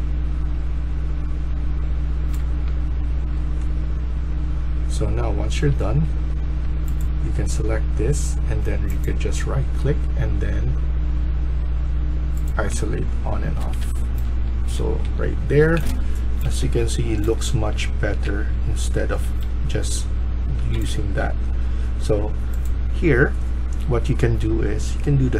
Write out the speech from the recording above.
So now once you're done, you can select this, and then you can just right click and then isolate on and off. So right there, as you can see, it looks much better instead of just using that. So here what you can do is you can do the